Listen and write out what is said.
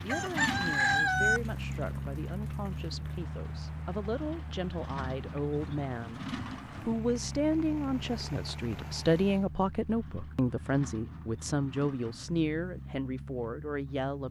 The other engineer was very much struck by the unconscious pathos of a little, gentle-eyed old man who was standing on Chestnut Street studying a pocket notebook. The frenzy, with some jovial sneer at Henry Ford or a yell of